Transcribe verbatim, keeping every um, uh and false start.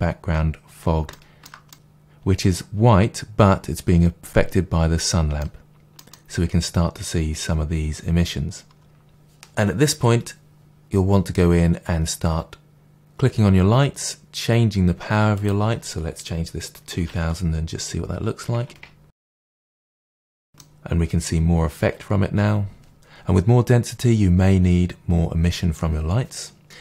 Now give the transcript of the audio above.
background fog, which is white, but it's being affected by the sun lamp. So we can start to see some of these emissions. And at this point, you'll want to go in and start clicking on your lights, changing the power of your lights. So let's change this to two thousand and just see what that looks like. And we can see more effect from it now. And with more density, you may need more emission from your lights.